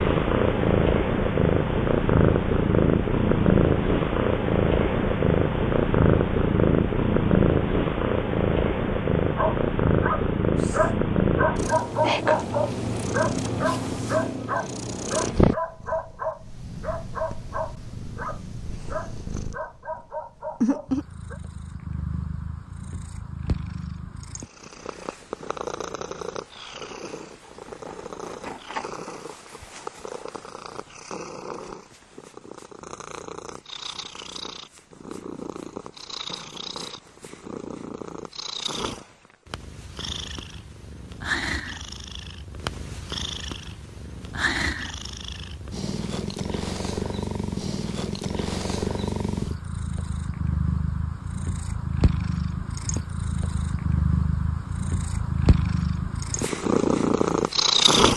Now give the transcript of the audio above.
(no speech)